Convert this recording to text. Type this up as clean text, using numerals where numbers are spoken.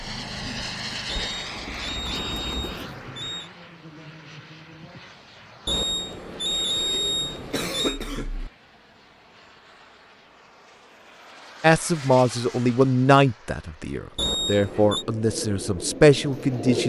Mass of Mars is only 1/9 that of the Earth. Therefore, unless there are some special conditions